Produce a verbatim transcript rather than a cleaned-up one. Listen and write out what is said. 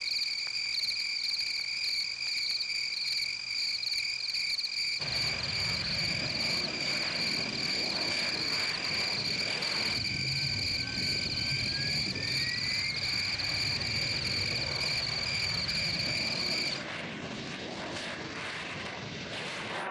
(no speech)